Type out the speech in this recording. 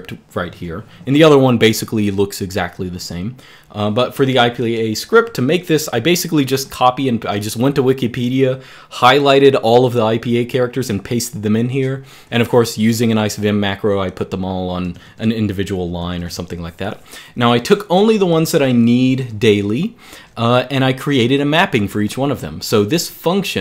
right here. And the other one basically looks exactly the same. But for the IPA script, to make this, I basically just copy and I just went to Wikipedia, highlighted all of the IPA characters and pasted them in here. And of course, using a nice Vim macro, I put them all on an individual line or something like that. Now I took only the ones that I need daily, and I created a mapping for each one of them. So this function